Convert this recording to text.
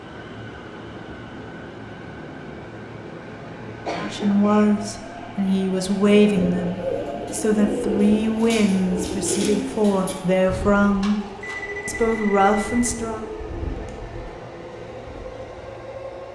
Passion was, and he was waving them, so that 3 winds proceeded forth therefrom, both rough and strong.